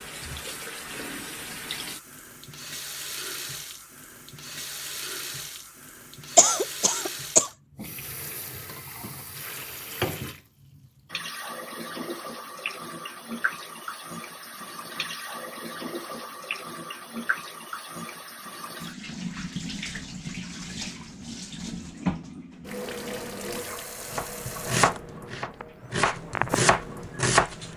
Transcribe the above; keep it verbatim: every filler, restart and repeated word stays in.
(no speech)